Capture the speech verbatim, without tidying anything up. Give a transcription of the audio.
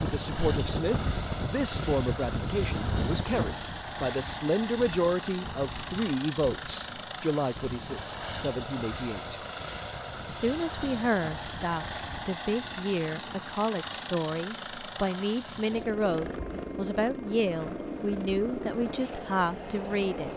With the support of Smith, this form of ratification was carried by the slender majority of three votes, July twenty-sixth, seventeen eighty-eight. Soon as we heard that The Fifth Year, A College Story by Mead Minnigerode was about Yale, we knew that we just had to read it.